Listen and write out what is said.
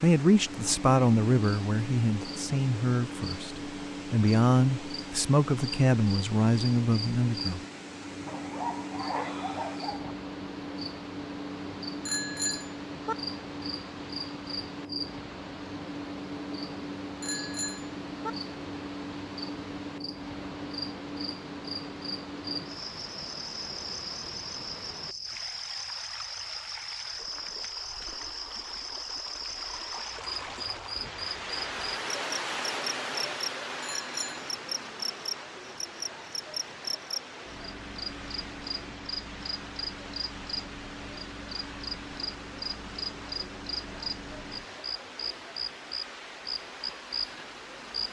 They had reached the spot on the river where he had seen her first, and beyond, the smoke of the cabin was rising above the undergrowth.